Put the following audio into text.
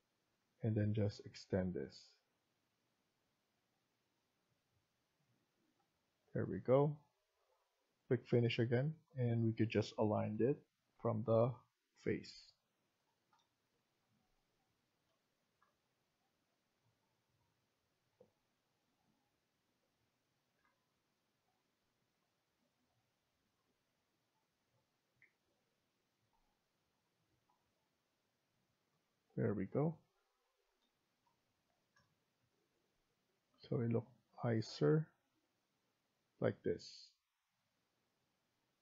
and then just extend this. There we go. Click finish again, and we could just align it from the face. There we go. So it looks nicer like this.